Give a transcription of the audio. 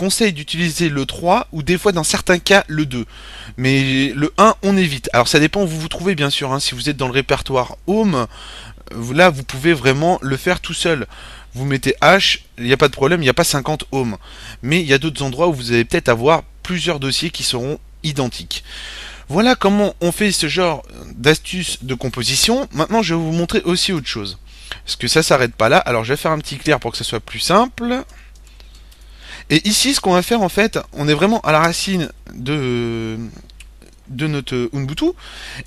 conseille d'utiliser le 3 ou des fois dans certains cas le 2. Mais le 1 on évite. Alors ça dépend où vous vous trouvez bien sûr, hein. Si vous êtes dans le répertoire Home, là vous pouvez vraiment le faire tout seul. Vous mettez H, il n'y a pas de problème, il n'y a pas 50 Home. Mais il y a d'autres endroits où vous allez peut-être avoir plusieurs dossiers qui seront identiques. Voilà comment on fait ce genre d'astuces de composition. Maintenant je vais vous montrer aussi autre chose. Parce que ça s'arrête pas là. Alors je vais faire un petit clair pour que ça soit plus simple. Et ici, ce qu'on va faire en fait, on est vraiment à la racine de notre Ubuntu.